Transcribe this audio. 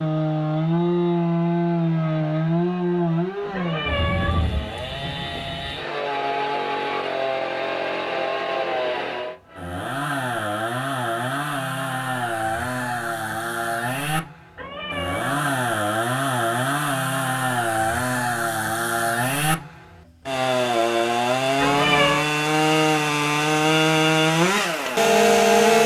(no speech)